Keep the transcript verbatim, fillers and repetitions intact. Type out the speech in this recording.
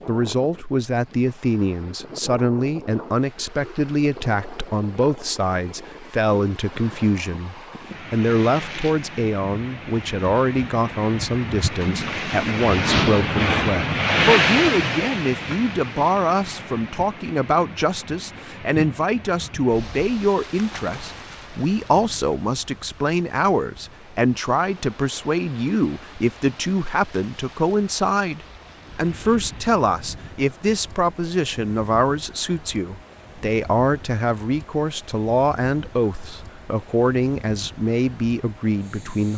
The result was that the Athenians, suddenly and unexpectedly attacked on both sides, fell into confusion, and their left towards Eion, which had already got on some distance, at once broke and fled. For here again, if you debar us from talking about justice, and invite us to obey your interest, we also must explain ours, and try to persuade you, if the two happen to coincide. And first tell us, if this proposition of ours suits you. They are to have recourse to law and oaths, according as may be agreed between